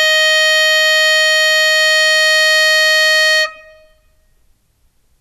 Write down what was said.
(no speech)